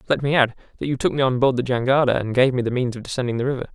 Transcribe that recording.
Let me add that you took me on board the jangada and gave me the means of descending the river.